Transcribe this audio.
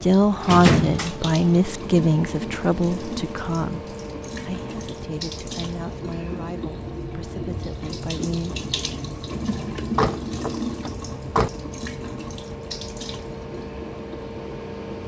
Still haunted by misgivings of trouble to come, I hesitated to announce my arrival precipitately by name.